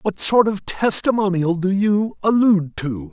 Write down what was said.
What sort of testimonial do you allude to?